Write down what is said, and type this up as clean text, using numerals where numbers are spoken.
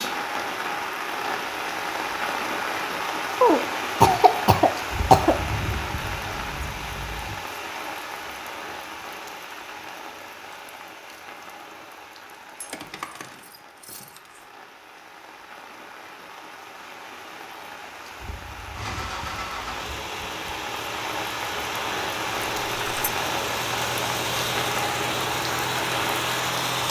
(no speech)